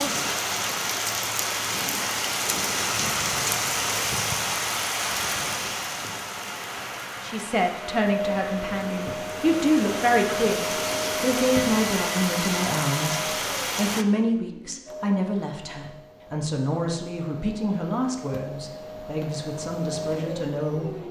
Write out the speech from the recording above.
she said, turning to her companion. "You do look very queer." I gave my darling into my arms, and for many weeks I never left her. And sonorously repeating her last words, begs with some displeasure to know